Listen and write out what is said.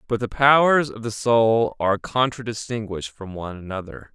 But the powers of the soul are contradistinguished from one another.